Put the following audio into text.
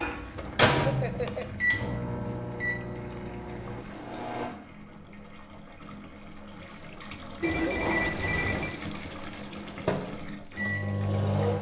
(no speech)